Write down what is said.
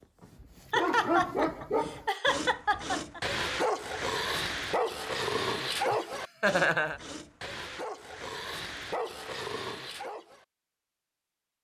(no speech)